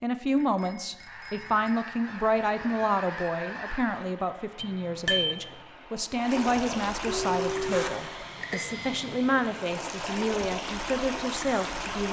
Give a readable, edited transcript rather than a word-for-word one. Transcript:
In a few moments, a fine-looking, bright-eyed mulatto boy, apparently about 15 years of age, was standing by his master's side at the table. As sufficiently manifest that Amelia considered herself to be